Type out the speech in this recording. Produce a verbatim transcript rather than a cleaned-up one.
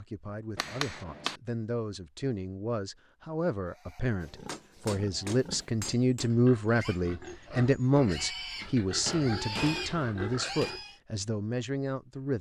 Occupied with other thoughts than those of tuning was, however, apparent, for his lips continued to move rapidly, and at moments he was seen to beat time with his foot, as though measuring out the rhythm.